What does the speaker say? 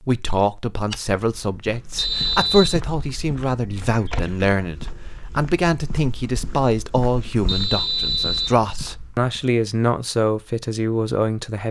We talked upon several subjects. At first I thought he seemed rather devout and learned, and began to think he despised all human doctrines as dross. Ashley is not so fit as he was owing to the heavy